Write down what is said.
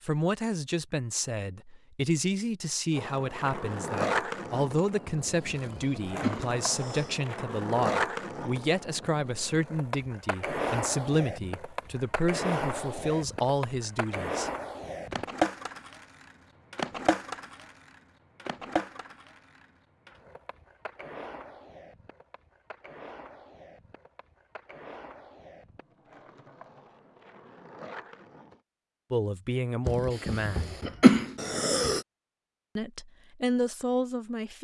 From what has just been said, it is easy to see how it happens that, although the conception of duty implies subjection to the law, we yet ascribe a certain dignity and sublimity to the person who fulfills all his duties. Of being a moral command. In the soles of my feet.